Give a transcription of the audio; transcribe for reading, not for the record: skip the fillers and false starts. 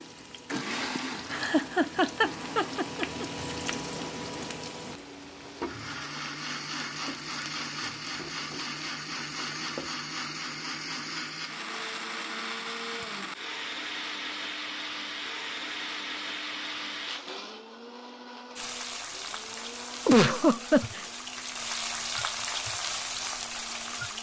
(no speech)